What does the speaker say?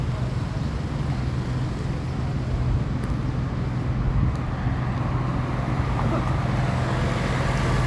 (no speech)